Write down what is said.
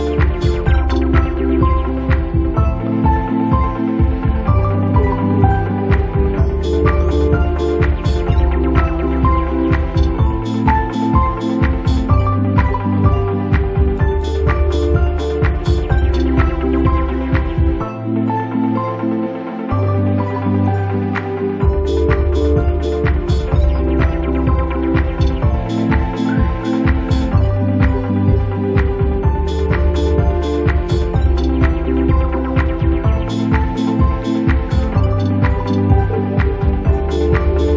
(no speech)